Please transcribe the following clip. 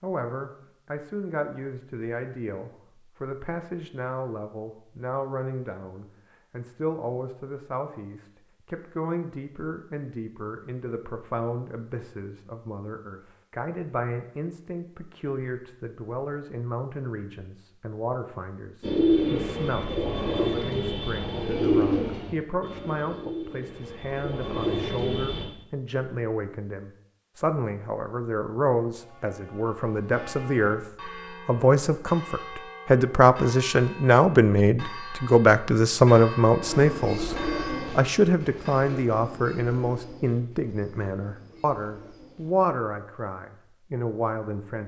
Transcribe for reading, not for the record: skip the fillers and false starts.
However, I soon got used to the ideal, for the passage now level, now running down, and still always to the southeast, kept going deeper and deeper into the profound abysses of Mother Earth. Guided by an instinct peculiar to the dwellers in mountain regions and water finders, he smelt a living spring through the rock. He approached my uncle, placed his hand upon his shoulder, and gently awakened him. Suddenly, however, there arose, as it were from the depths of the earth, a voice of comfort. Had the proposition now been made to go back to the summit of Mount Snæfell's, I should have declined the offer in a most indignant manner. "Water, water!" I cried, in a wild and frantic